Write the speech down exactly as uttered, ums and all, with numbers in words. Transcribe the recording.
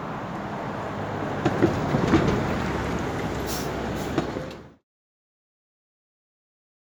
(no speech)